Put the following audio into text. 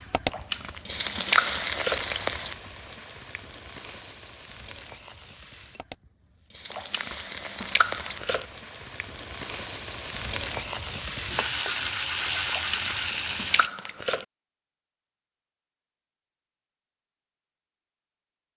(no speech)